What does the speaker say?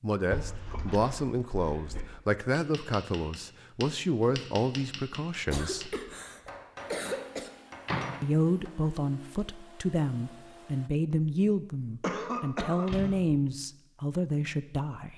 Modeste blossomed and closed, like that of Catullus. Was she worth all these precautions? He ode both on foot to them, and bade them yield them, and tell their names, other they should die.